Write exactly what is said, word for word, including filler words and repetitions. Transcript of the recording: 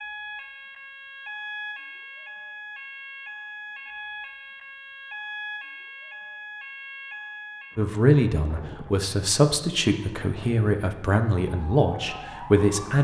What we've really done was to substitute the coherer of Bramley and Lodge with its